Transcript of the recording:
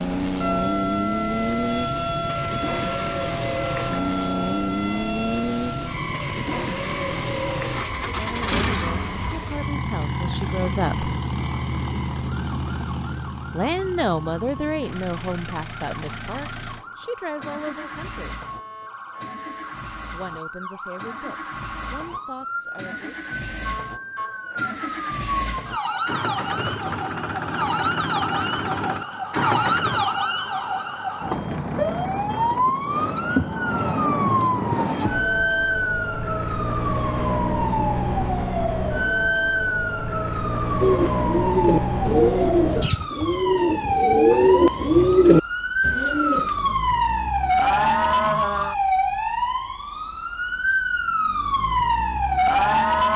She grows up. Land no, Mother, there ain't no home path about Miss Parks. She drives all over the country. One opens a favorite book. One's thoughts are a great.